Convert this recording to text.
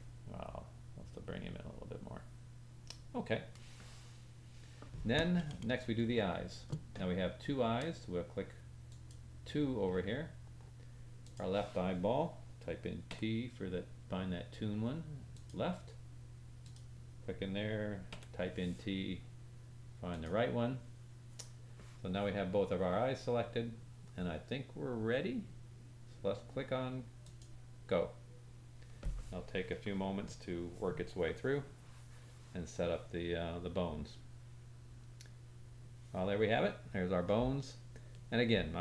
I'll have to bring him in a little bit more. Okay. Then next we do the eyes. Now we have 2 eyes. We'll click 2 over here. Our left eyeball. Type in T for that. Find that tune one. Left. Click in there. Type in T. Find the right one. So now we have both of our eyes selected, and I think we're ready. So let's click on Go. It'll take a few moments to work its way through and set up the bones. Well, there we have it. There's our bones. And again,